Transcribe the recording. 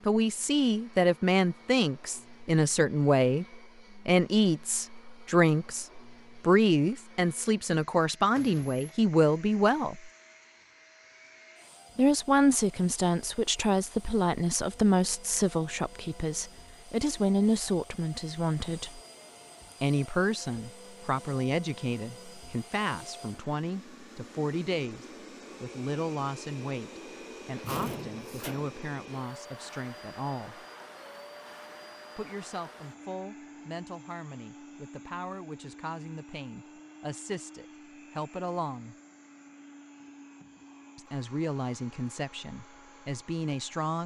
But we see that if man thinks in a certain way, and eats, drinks, breathes, and sleeps in a corresponding way, he will be well. There is one circumstance which tries the politeness of the most civil shopkeepers. It is when an assortment is wanted. Any person, properly educated, can fast from 20 to 40 days with little loss in weight, and often with no apparent loss of strength at all. Put yourself in full mental harmony with the power which is causing the pain. Assist it, help it along. As realizing conception, as being a strong